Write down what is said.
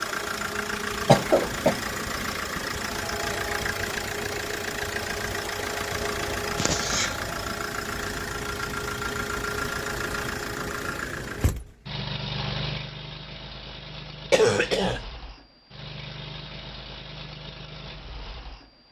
(no speech)